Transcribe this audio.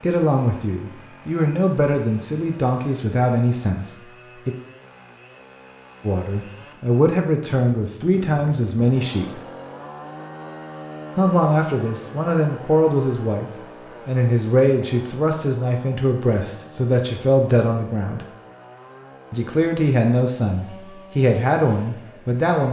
Get along with you. You are no better than silly donkeys without any sense. Water. I would have returned with 3 times as many sheep. Not long after this, one of them quarreled with his wife, and in his rage he thrust his knife into her breast so that she fell dead on the ground. He declared he had no son. He had had one, but that one